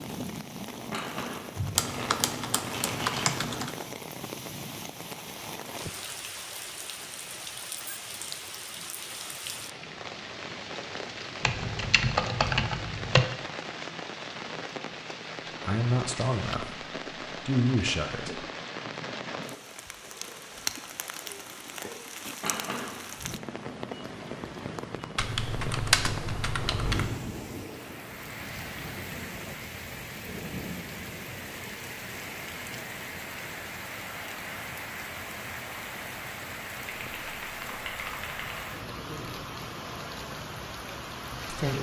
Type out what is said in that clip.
I am not strong enough. Do you shut it?